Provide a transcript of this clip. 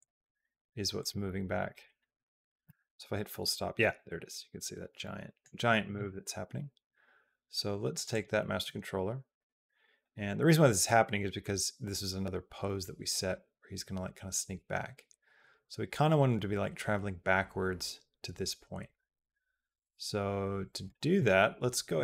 is what's moving back. So if I hit full stop, yeah, there it is. You can see that giant move that's happening. So let's take that master controller. And the reason why this is happening is because this is another pose that we set where he's going to like kind of sneak back. So we kind of want him to be like traveling backwards to this point. So to do that, let's go